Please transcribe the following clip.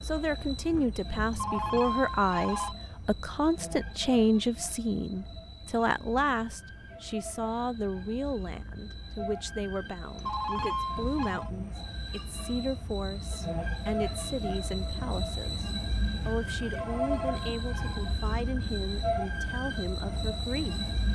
So there continued to pass before her eyes a constant change of scene, till at last she saw the real land to which they were bound, with its blue mountains, its cedar forests, and its cities and palaces. Oh, if she'd only been able to confide in him and tell him of her grief!